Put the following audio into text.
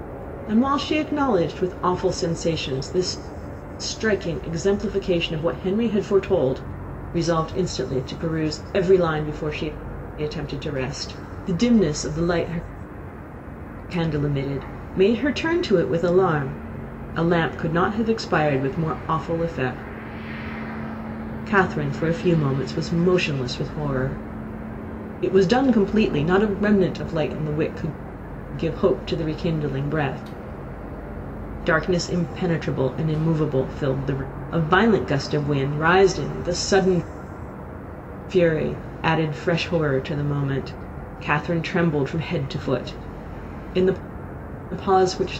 And while she acknowledged with awful sensations this striking exemplification of what Henry had foretold, resolved instantly to peruse every line before she attempted to rest. The dimness of the light her candle emitted made her turn to it with alarm. A lamp could not have expired with more awful effect. Catherine, for a few moments, was motionless with horror. It was done completely. Not a remnant of light in the wick could give hope to the rekindling breath. Darkness impenetrable and immovable filled the room. A violent gust of wind, rising with a sudden fury, added fresh horror to the moment. Catherine trembled from head to foot. In the pause which